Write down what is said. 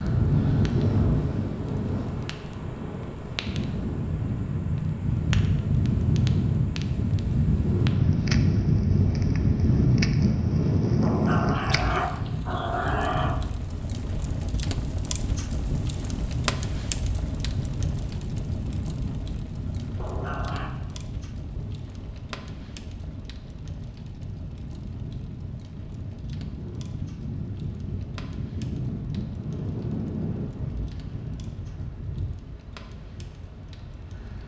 (no speech)